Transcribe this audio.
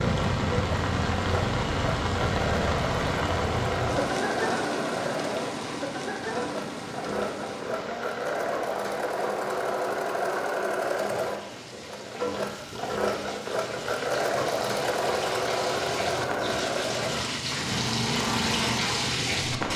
(no speech)